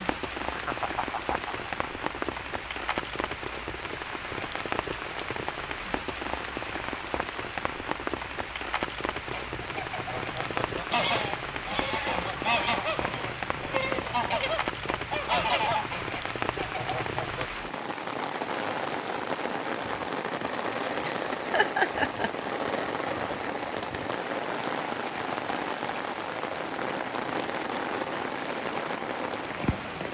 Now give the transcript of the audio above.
(no speech)